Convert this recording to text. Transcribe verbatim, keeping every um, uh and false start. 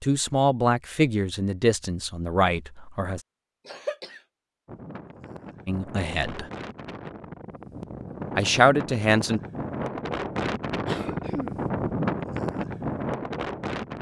Two small black figures in the distance on the right are ahead. I shouted to Hansen,